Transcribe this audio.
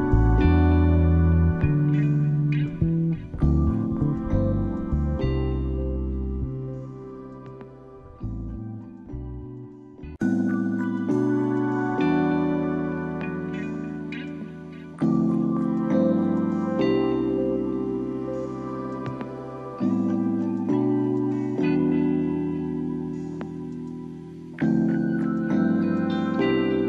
(no speech)